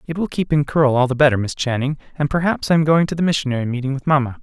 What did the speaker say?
It will keep in curl all the better, Miss Channing, and perhaps I'm going to the missionary meeting with Mama.